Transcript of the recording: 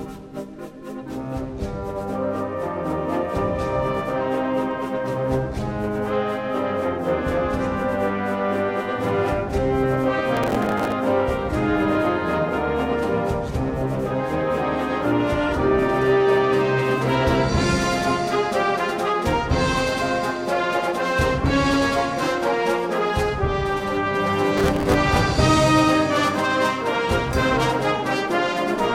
(no speech)